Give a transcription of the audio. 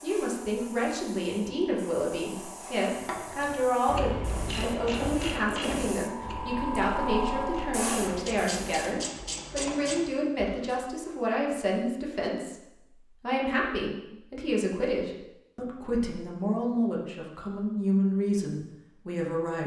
You must think wretchedly indeed of Willoughby. If, after all that has openly passed between them, you can doubt the nature of the terms in which they are together, but you really do admit the justice of what I have said in his defence, I am happy, and he is acquitted. Not quitting the moral knowledge of common human reason, we have arrived